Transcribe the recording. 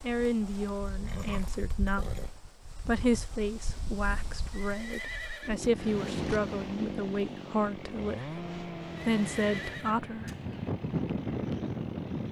Arinbjorn answered nothing, but his face waxed red, as if he were struggling with a weight hard to lift, then said to Otter,